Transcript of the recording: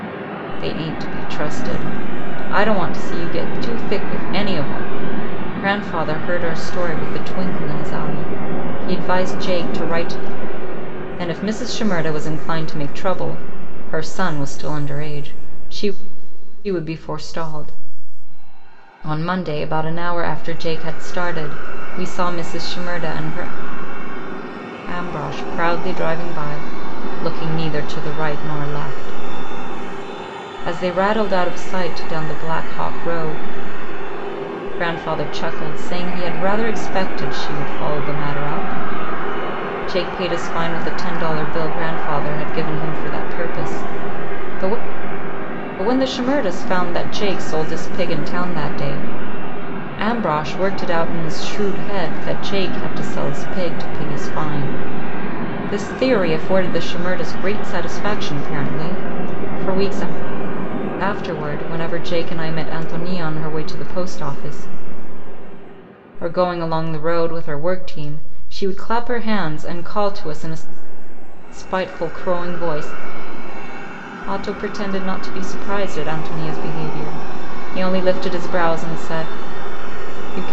They ain't to be trusted. I don't want to see you get too thick with any of 'em." Grandfather heard our story with a twinkle in his eye. He advised Jake to write, and if Mrs. Shimerda was inclined to make trouble, her son was still underage, she would be forestalled. On Monday, about an hour after Jake had started, we saw Mrs. Shimerda and her Ambrosch proudly driving by, looking neither to the right nor left. As they rattled out of sight down the Black Hawk Road, Grandfather chuckled, saying he had rather expected she would follow the matter up. Jake paid his fine with a $10 bill Grandfather had given him for that purpose. But when the Shimerdas found that Jake sold his pig in town that day, Ambrosch worked it out in his shrewd head that Jake had to sell his pig to pay his fine. This theory afforded the Shimerdas great satisfaction, apparently. For weeks afterward, whenever Jake and I met Antonia on her way to the post office, or going along the road with her work team, she would clap her hands and call to us in a spiteful, crowing voice. Otto pretended not to be surprised at Antonia's behavior. He only lifted his brows and said,